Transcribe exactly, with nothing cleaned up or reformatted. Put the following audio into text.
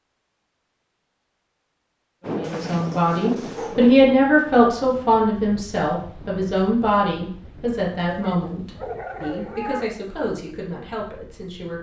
in his own body, but he had never felt so fond of himself, of his own body, as at that moment. Because I suppose you could not help it, since you were